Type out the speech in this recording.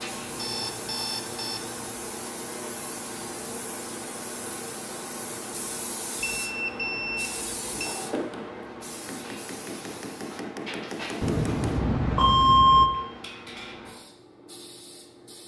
(no speech)